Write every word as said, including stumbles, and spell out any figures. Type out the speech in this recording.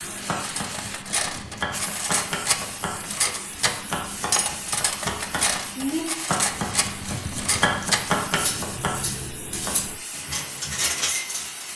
(no speech)